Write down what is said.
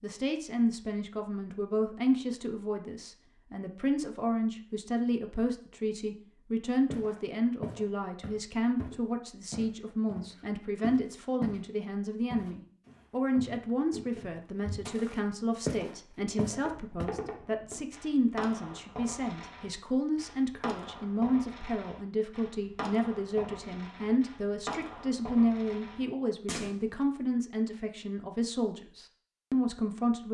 The States and the Spanish government were both anxious to avoid this, and the Prince of Orange, who steadily opposed the treaty, returned towards the end of July to his camp to watch the siege of Mons and prevent its falling into the hands of the enemy. Orange at once referred the matter to the Council of State, and himself proposed that 16,000 should be sent. His coolness and courage in moments of peril and difficulty never deserted him, and, though a strict disciplinarian, he always retained the confidence and affection of his soldiers. He was confronted